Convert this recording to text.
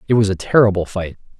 It was a terrible fight.